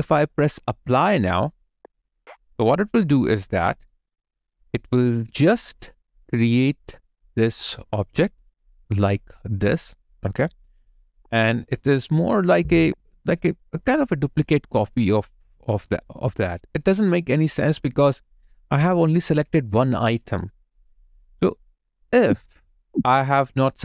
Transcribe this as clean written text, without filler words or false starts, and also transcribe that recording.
if I press apply now, so what it will do is that it will just create this object like this, okay? And it is more like a kind of a duplicate copy of that. It doesn't make any sense because I have only selected one item. So if I have not